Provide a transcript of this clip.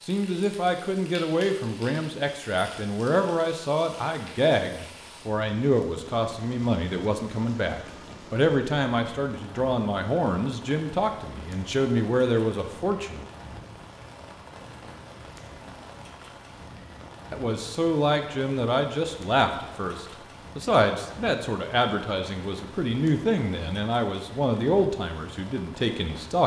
Seemed as if I couldn't get away from Graham's extract, and wherever I saw it, I gagged, for I knew it was costing me money that wasn't coming back. But every time I started to draw on my horns, Jim talked to me and showed me where there was a fortune. That was so like Jim that I just laughed at first. Besides, that sort of advertising was a pretty new thing then, and I was one of the old-timers who didn't take any stock